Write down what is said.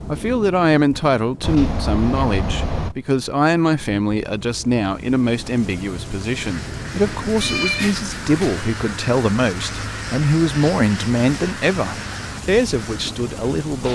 I feel that I am entitled to some knowledge, because I and my family are just now in a most ambiguous position. But of course it was Mrs. Dibble who could tell the most, and who was more in demand than ever. Shares of which stood a little below